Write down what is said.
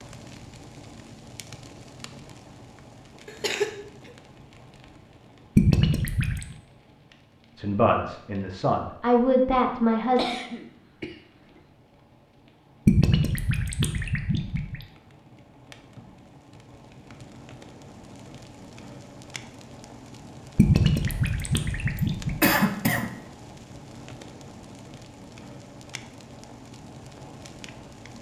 And buds in the sun. I would that my husband...